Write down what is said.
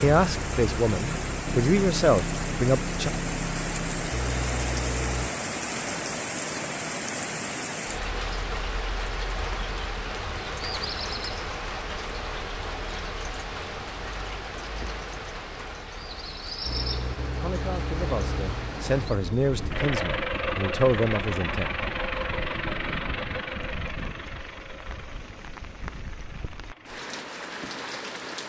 He asked this woman, "Would you yourself bring up the child?" Connachar Killevalster sent for his nearest kinsmen, and he told them of his intent.